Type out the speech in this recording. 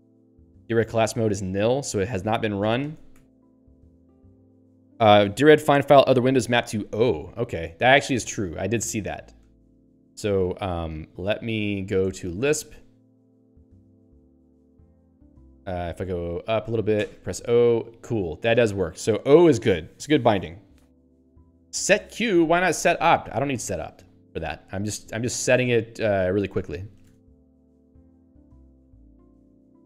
DRED class mode is nil, so it has not been run. DRED find file other windows map to O. Okay, that actually is true. I did see that. So let me go to Lisp. If I go up a little bit, press O, cool, that does work. So O is good, it's a good binding. Set Q, why not set opt? I don't need set opt for that. I'm just setting it really quickly.